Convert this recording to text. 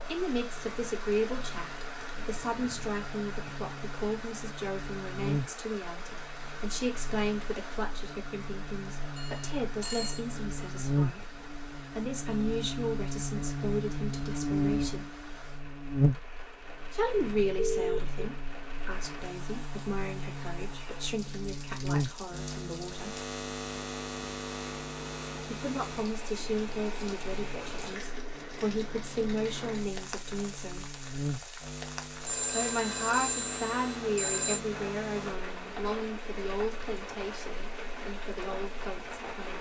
In the midst of this agreeable chat, the sudden striking of the clock recalled Mrs. Jotham romance to reality, and she exclaimed, with a clutch at her crimping pins, "But Ted was less easily satisfied," and this unusual reticence goaded him to desperation. "Shall you really sail with him?" asked Daisy, admiring her courage, but shrinking with cat-like horror from the water. He could not promise to shield her from the dreaded wretchedness, for he could see no sure means of doing so. "Though my heart is sad and weary everywhere I roam, longing for the old plantation and for the old folks at home."